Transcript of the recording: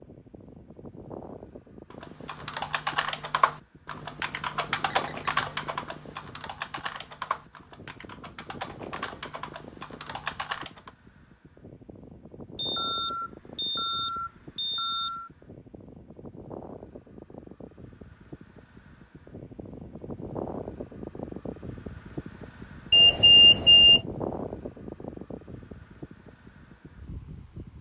(no speech)